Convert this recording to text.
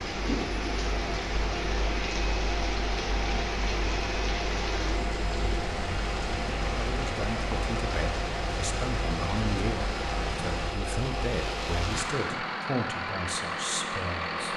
Where he stood, haunted by such spells.